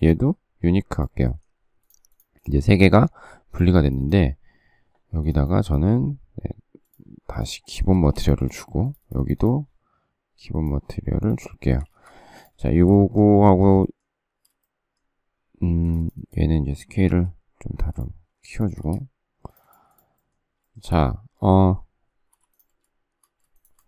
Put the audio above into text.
얘도 유니크 할게요. 이제 3개가 분리가 됐는데 여기다가 저는 다시 기본 머티리얼을 주고 여기도 기본 머티리얼을 줄게요. 자, 요거하고 얘는 이제 스케일을 좀 다른 키워주고, 자,